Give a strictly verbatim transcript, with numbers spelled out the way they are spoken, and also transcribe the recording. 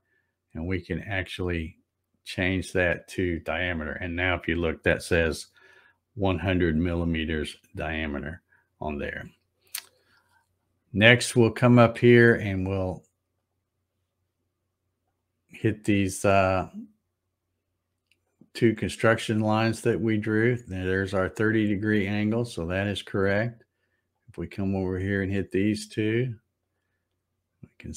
and we can actually change that to diameter. And now if you look, that says one hundred millimeters diameter on there. Next, we'll come up here and we'll hit these uh, two construction lines that we drew. There's our thirty degree angle, so that is correct. If we come over here and hit these two, we can